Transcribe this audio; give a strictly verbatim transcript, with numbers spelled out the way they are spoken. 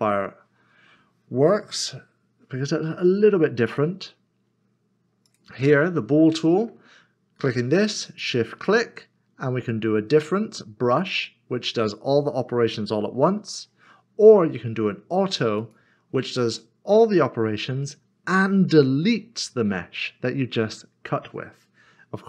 fireworks because it's a little bit different. Here, the ball tool, clicking this, shift click, and we can do a different brush, which does all the operations all at once, or you can do an auto, which does all the operations and deletes the mesh that you just cut with. Of